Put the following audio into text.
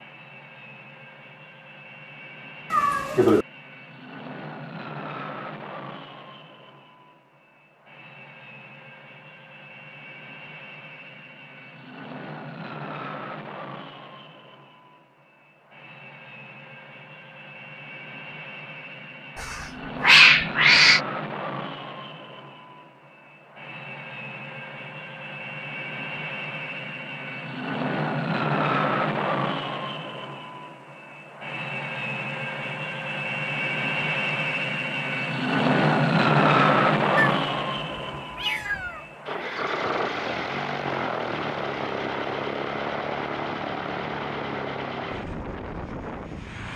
(no speech)